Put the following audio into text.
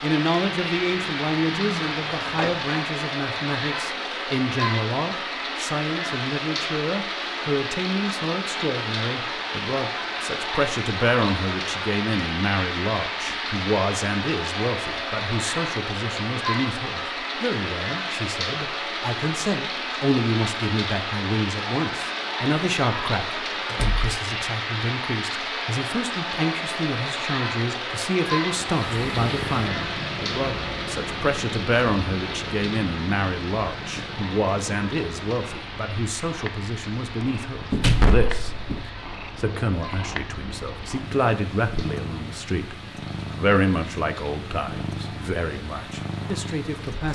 in a knowledge of the ancient languages and of the higher branches of mathematics in general art, science, and literature, her attainments are extraordinary. It brought such pressure to bear on her that she gave in and married Larch, who was and is wealthy, but whose social position was beneath hers. Very well, she said. I consent. Only you must give me back my wings at once. Another sharp crack. And Chris's excitement increased as he first looked anxiously at his charges to see if they were startled by the fire. It brought such pressure to bear on her that she gave in and married Larch, who was and is wealthy, but whose social position was beneath hers. This, said Colonel Ashley to himself as he glided rapidly along the street. Very much like old times. Very much. Administrative capacity.